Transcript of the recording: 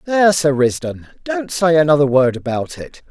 There, Sir Risdon, don't say another word about it.